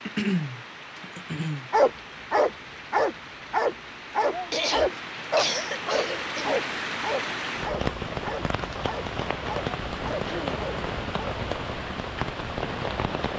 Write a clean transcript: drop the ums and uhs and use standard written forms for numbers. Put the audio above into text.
(no speech)